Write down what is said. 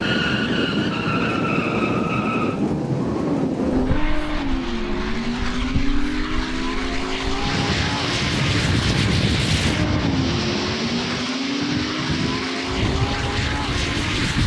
(no speech)